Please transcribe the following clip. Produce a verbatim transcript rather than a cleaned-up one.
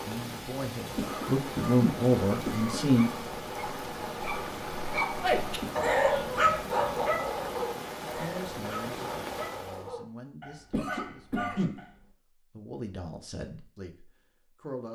I'm going to look the room over and see. Hey! There's no. And when this station was finished, the woolly doll said, Bleep, curled up.